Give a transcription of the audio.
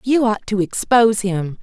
You ought to expose him.